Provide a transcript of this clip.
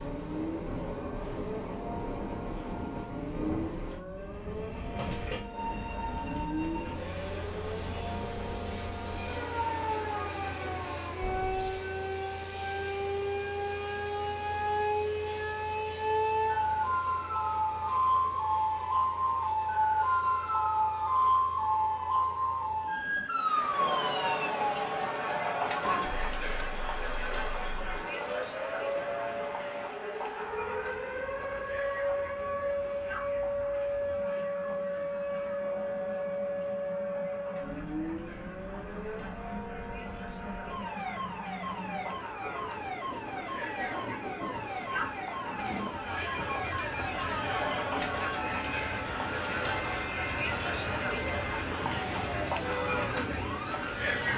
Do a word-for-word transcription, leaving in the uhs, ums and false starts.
(no speech)